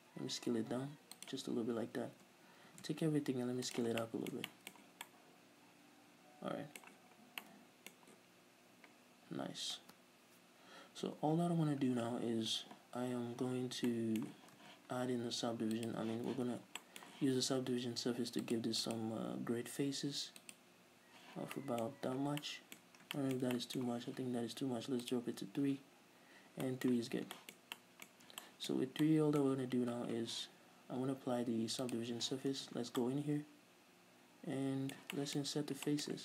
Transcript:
Let me scale it down just a little bit like that. Take everything and let me scale it up a little bit. Alright. Nice. So all that I want to do now is I am going to add in the subdivision. I mean, we're going to use the subdivision surface to give this some grid faces of about that much. I don't know if that is too much. I think that is too much. Let's drop it to 3, and 3 is good. So with 3, all that we're going to do now is I want to apply the subdivision surface. Let's go in here and let's insert the faces.